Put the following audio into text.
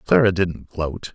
Clara didn't gloat.